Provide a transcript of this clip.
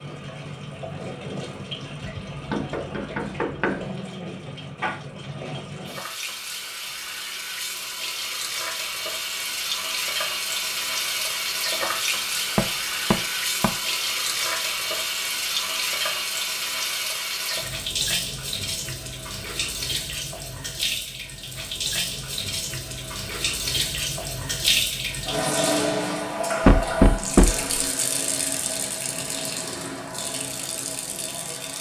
(no speech)